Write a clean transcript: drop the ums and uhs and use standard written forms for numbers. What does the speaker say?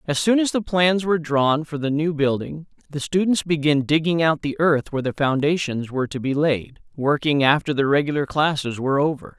As soon as the plans were drawn for the new building, the students began digging out the earth where the foundations were to be laid, working after the regular classes were over.